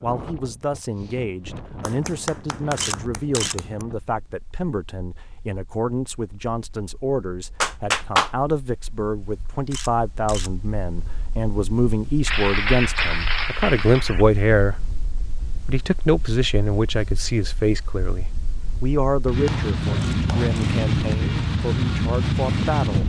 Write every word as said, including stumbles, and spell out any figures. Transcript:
While he was thus engaged, an intercepted message revealed to him the fact that Pemberton, in accordance with Johnston's orders, had come out of Vicksburg with twenty-five thousand men and was moving eastward against him. I caught a glimpse of white hair, but he took no position in which I could see his face clearly. We are the richer for each grim campaign, for each hard-fought battle,